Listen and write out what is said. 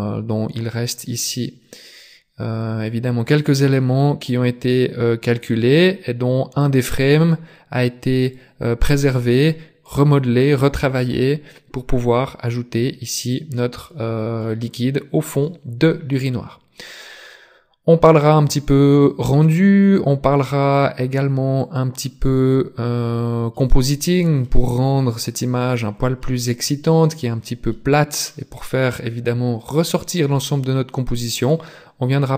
dont il reste ici évidemment quelques éléments qui ont été calculés et dont un des frames a été préservé, remodelé, retravaillé pour pouvoir ajouter ici notre liquide au fond de l'urinoir. On parlera un petit peu rendu, on parlera également un petit peu compositing pour rendre cette image un poil plus excitante, qui est un petit peu plate, et pour faire évidemment ressortir l'ensemble de notre composition. On viendra